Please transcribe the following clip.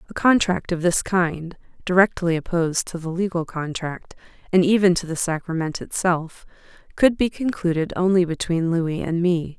A contract of this kind, directly opposed to the legal contract, and even to the sacrament itself, could be concluded only between Louis and me.